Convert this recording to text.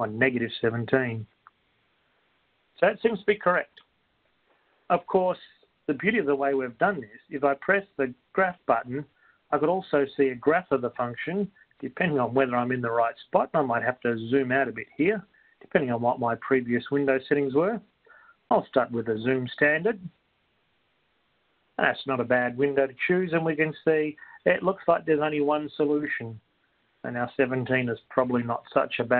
on -17. So that seems to be correct. Of course, the beauty of the way we've done this, if I press the graph button, I could also see a graph of the function, depending on whether I'm in the right spot. I might have to zoom out a bit here, depending on what my previous window settings were. I'll start with the zoom standard. That's not a bad window to choose, and we can see it looks like there's only one solution. And now 17 is probably not such a bad